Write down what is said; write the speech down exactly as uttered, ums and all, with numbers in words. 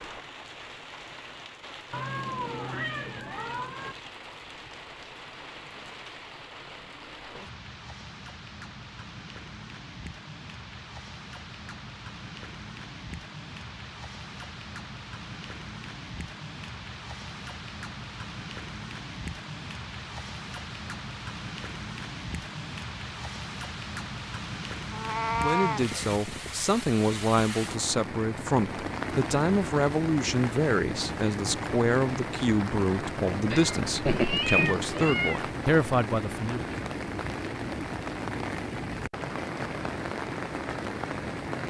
When it did so, something was liable to separate from it. The time of revolution varies as the square of the cube root of the distance, Kepler's third law. Terrified by the familiar.